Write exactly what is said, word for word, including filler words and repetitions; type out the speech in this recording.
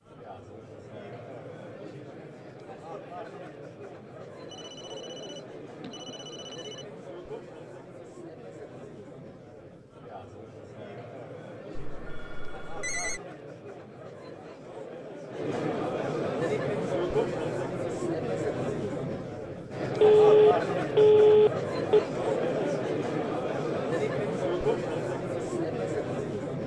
(no speech)